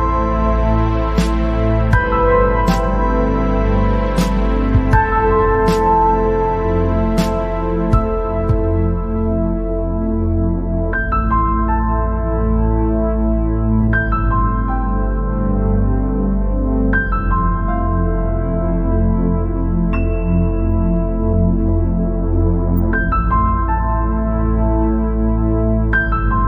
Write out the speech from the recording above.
(no speech)